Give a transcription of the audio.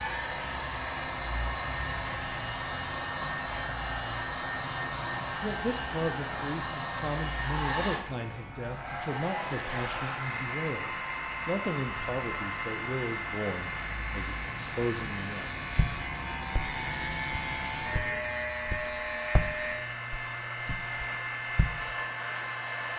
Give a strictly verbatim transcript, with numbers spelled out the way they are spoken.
Yet this cause of grief is common to many other kinds of death which are not so passionately bewailed. Nothing in poverty so ill is borne as its exposing the young.